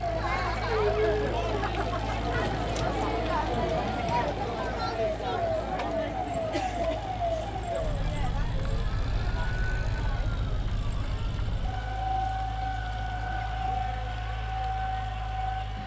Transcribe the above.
(no speech)